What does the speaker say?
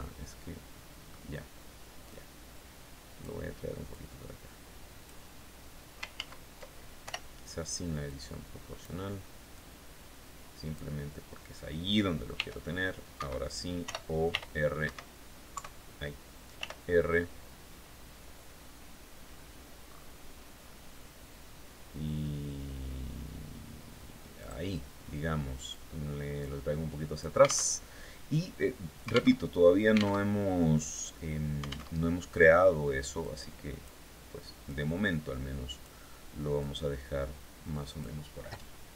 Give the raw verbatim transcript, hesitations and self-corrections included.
es que ya, ya, lo voy a traer un poquito por acá. Quizás sin la edición proporcional, simplemente porque es ahí donde lo quiero tener. Ahora sí, O, R, ahí, R, y ahí, digamos, le, lo traigo un poquito hacia atrás. Y eh, repito, todavía no hemos eh, no hemos creado eso, así que pues de momento al menos lo vamos a dejar más o menos por ahí.